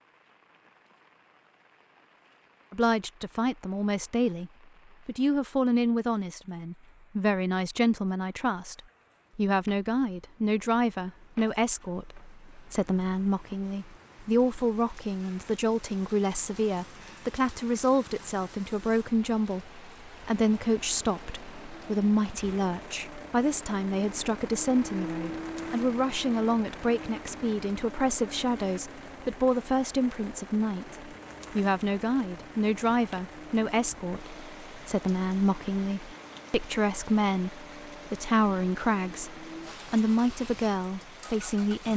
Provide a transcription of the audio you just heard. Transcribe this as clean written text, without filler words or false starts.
Obliged to fight them almost daily, but you have fallen in with honest men, very nice gentlemen, I trust. You have no guide, no driver, no escort," said the man mockingly. The awful rocking and the jolting grew less severe, the clatter resolved itself into a broken jumble, and then the coach stopped with a mighty lurch. By this time they had struck a descent in the road, and were rushing along at breakneck speed into oppressive shadows that bore the first imprints of night. "You have no guide, no driver, no escort," said the man mockingly. Picturesque men, the towering crags, and the might of a girl facing the